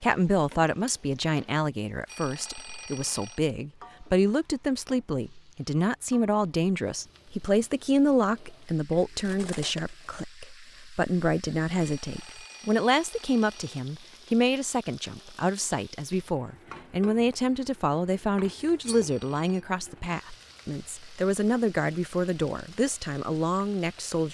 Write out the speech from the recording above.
Cap'n Bill thought it must be a giant alligator at first. It was so big, but he looked at them sleepily. It did not seem at all dangerous. He placed the key in the lock, and the bolt turned with a sharp click. Button-Bright did not hesitate. When at last they came up to him, he made a second jump, out of sight as before, and when they attempted to follow, they found a huge lizard lying across the path. There was another guard before the door, this time a long-necked soldier.